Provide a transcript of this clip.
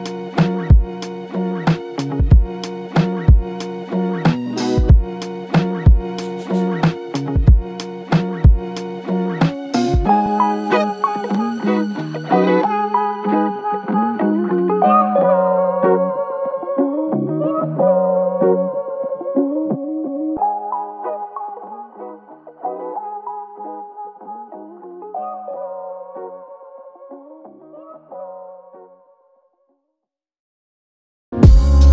(no speech)